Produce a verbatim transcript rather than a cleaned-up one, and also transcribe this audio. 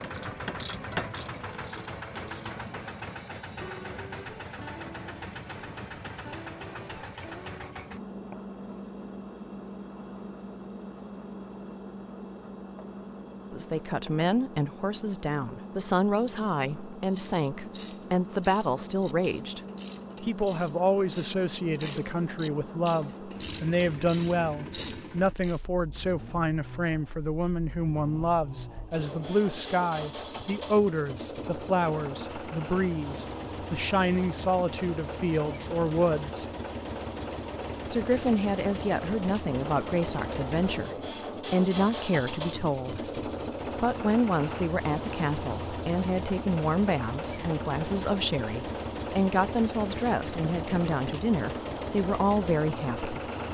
They cut men and horses down. The sun rose high and sank, and the battle still raged. People have always associated the country with love, and they have done well. Nothing affords so fine a frame for the woman whom one loves as the blue sky, the odors, the flowers, the breeze, the shining solitude of fields or woods. Sir Griffin had as yet heard nothing about Greystock's adventure, and did not care to be told. But when once they were at the castle, and had taken warm baths and glasses of sherry, and got themselves dressed and had come down to dinner, they were all very happy.